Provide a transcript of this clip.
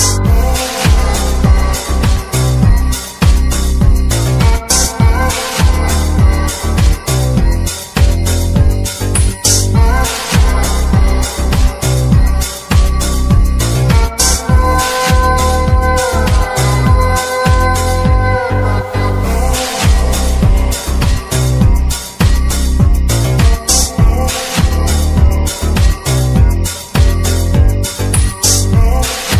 (no speech)